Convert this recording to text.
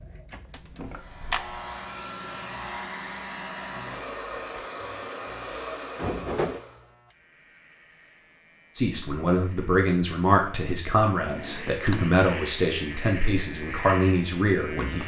Ceased when one of the brigands remarked to his comrades that Cucumetto was stationed 10 paces in Carlini's rear when he